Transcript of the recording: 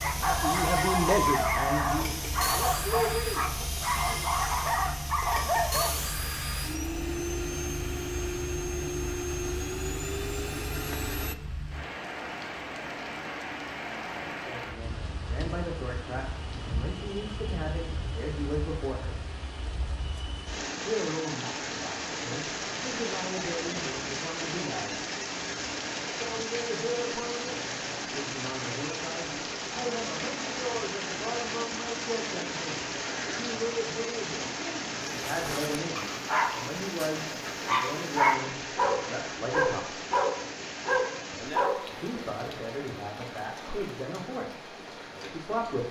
You have been measured, and stand by the door trap, and when she leaves the cabin, there he was before her. We're a little this is all the daily basis on the demand. So there's a door appointment, sitting on the hillside. I have $100 at the bottom of my chest that day. He was very good. That's what I mean. When he was on the ground, just like a top. And now, he thought it better to have a fast pig than a horse. He swapped with